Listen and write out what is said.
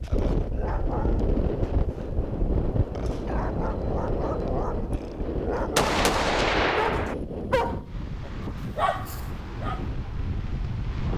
(no speech)